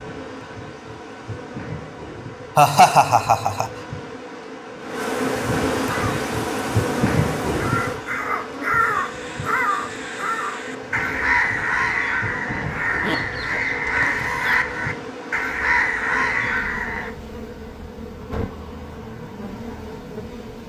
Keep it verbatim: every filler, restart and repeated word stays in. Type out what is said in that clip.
(no speech)